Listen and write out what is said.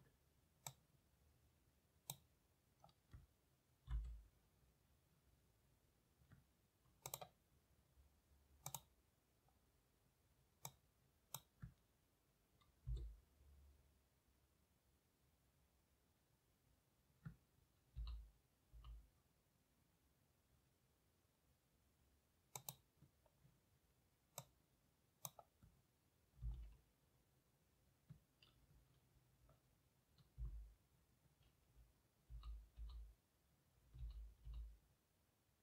(no speech)